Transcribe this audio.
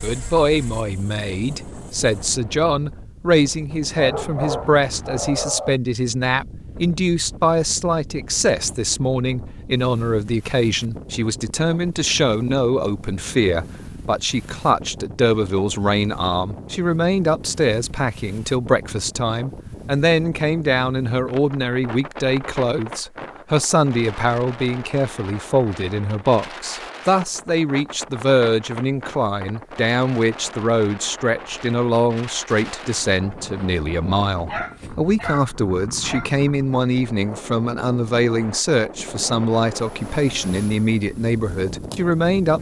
"Good boy, my maid," said Sir John, raising his head from his breast as he suspended his nap, induced by a slight excess this morning in honour of the occasion. She was determined to show no open fear, but she clutched at d'Urberville's rein arm. She remained upstairs packing till breakfast time, and then came down in her ordinary weekday clothes, her Sunday apparel being carefully folded in her box. Thus they reached the verge of an incline down which the road stretched in a long, straight descent of nearly a mile. A week afterwards she came in one evening from an unavailing search for some light occupation in the immediate neighbourhood. She remained up